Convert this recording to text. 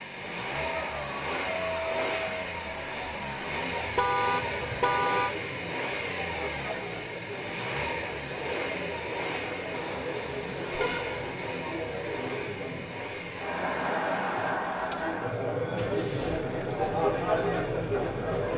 (no speech)